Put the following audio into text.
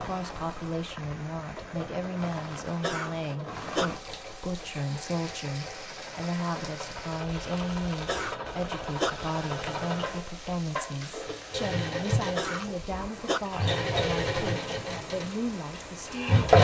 sparse population would not make every man his own valet, cook, butcher, and soldier, and the habit of supplying his own needs educates the body for wonderful performances. Gentlemen, Miss Allison, we're down at the far end of the large coach. The moonlight is stealing